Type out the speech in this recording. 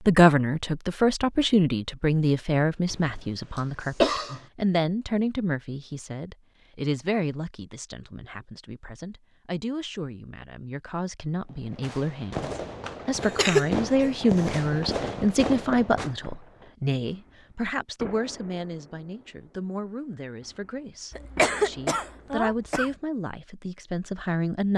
The governor took the first opportunity to bring the affair of Miss Matthews upon the carpet, and then, turning to Murphy, he said, "It is very lucky this gentleman happens to be present. I do assure you, madam, your cause cannot be in abler hands. As for crimes, they are human errors, and signify but little. Nay, perhaps the worse a man is by nature, the more room there is for grace. She, that I would save my life at the expense of hiring another